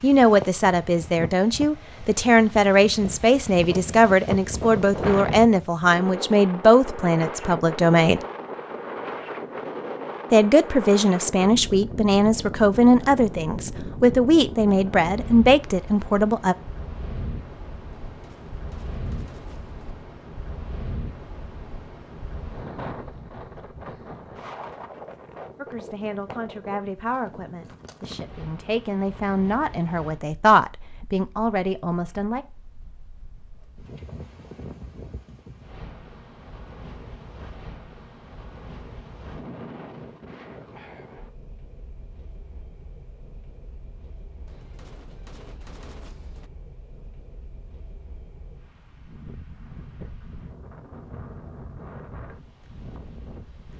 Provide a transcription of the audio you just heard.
You know what the setup is there, don't you? The Terran Federation Space Navy discovered and explored both Uller and Niflheim, which made both planets public domain. They had good provision of Spanish wheat, bananas, Rakovan, and other things. With the wheat, they made bread and baked it in portable ovens. Workers to handle contragravity power equipment. The ship being taken, they found not in her what they thought, being already almost unlike.